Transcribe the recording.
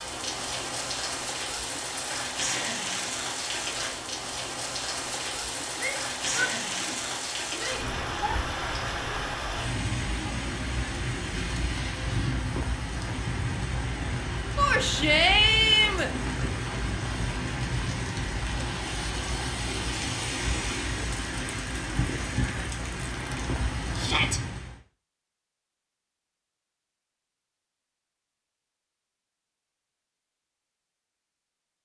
Shame! Shit!